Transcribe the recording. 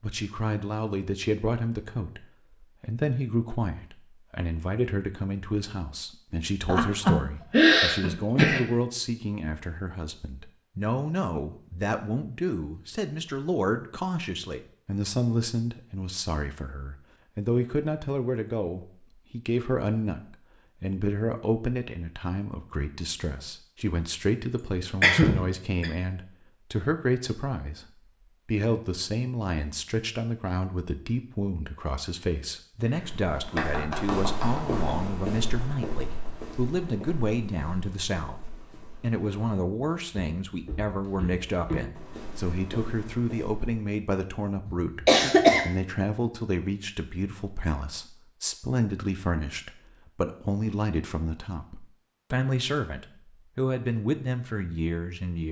But she cried loudly that she had brought him the coat, and then he grew quiet, and invited her to come into his house, and she told her story, that she was going through the world seeking after her husband. "No, no, that won't do," said Mr. Lord, cautiously. And the son listened and was sorry for her, and though he could not tell her where to go, he gave her a nut, and bid her open it in a time of great distress. She went straight to the place from which the noise came, and, to her great surprise, beheld the same lion stretched on the ground with a deep wound across his face. The next dust we got into was all along of a Mr. Knightley, who lived a good way down to the south, and it was one of the worst things we ever were mixed up in. So he took her through the opening made by the torn up root, and they travelled till they reached a beautiful palace, splendidly furnished, but only lighted from the top. Family servant, who had been with them for years and years.